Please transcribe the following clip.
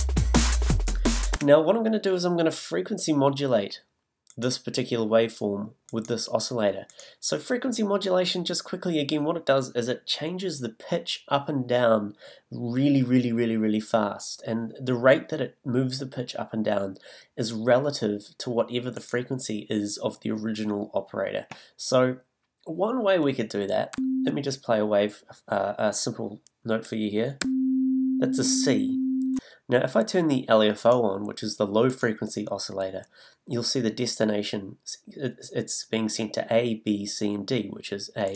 Now what I'm going to do is I'm going to frequency modulate this particular waveform with this oscillator. So frequency modulation, just quickly again, what it does is it changes the pitch up and down really fast, and the rate that it moves the pitch up and down is relative to whatever the frequency is of the original operator. So one way we could do that, let me just play a simple note for you here. That's a C. Now if I turn the LFO on, which is the low frequency oscillator, you'll see the destination, it's being sent to A, B, C and D, which is A,